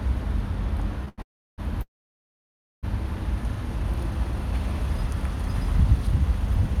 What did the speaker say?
(no speech)